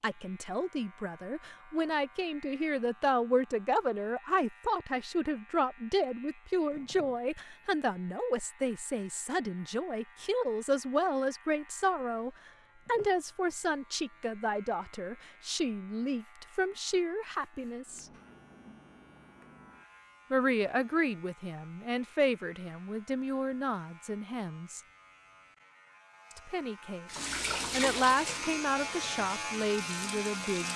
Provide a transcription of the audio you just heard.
I can tell thee, brother, when I came to hear that thou wert a governor, I thought I should have dropped dead with pure joy, and thou knowest they say sudden joy kills as well as great sorrow. And as for Sanchica thy daughter, she leaped from sheer happiness." Maria agreed with him and favored him with demure nods and hems. Penny cake, and at last came out of the shop laden with a big